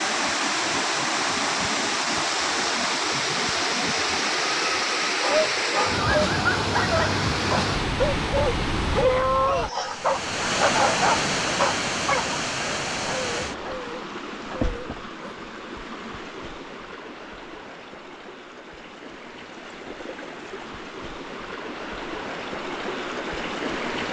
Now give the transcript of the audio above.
(no speech)